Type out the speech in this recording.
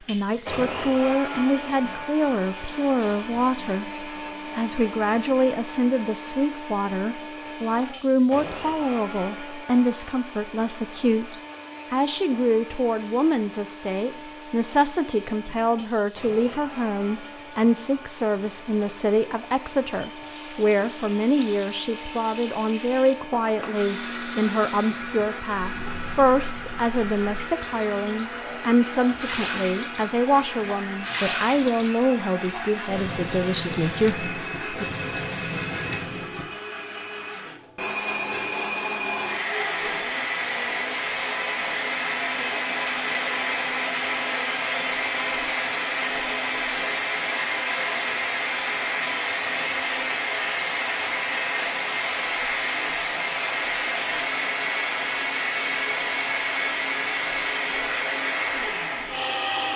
The nights were cooler and we had clearer, purer water. As we gradually ascended the sweet water, life grew more tolerable and discomfort less acute. As she grew toward woman's estate, necessity compelled her to leave her home and seek service in the city of Exeter, where for many years she plodded on very quietly in her obscure path, first as a domestic hireling and subsequently as a washerwoman. But I well know how the spearhead of the dervishes nature.